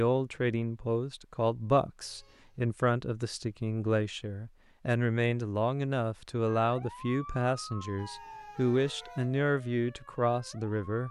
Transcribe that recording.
old trading post called Buck's in front of the Stickeen Glacier, and remained long enough to allow the few passengers who wished a nearer view to cross the river